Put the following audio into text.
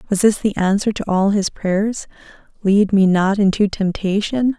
Was this the answer to all his prayers? Lead me not into temptation?